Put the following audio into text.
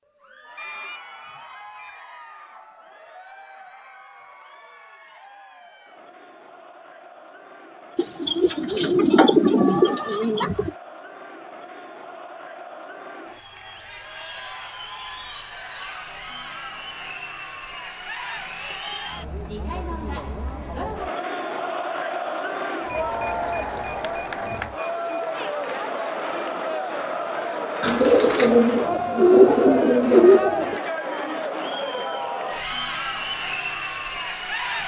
(no speech)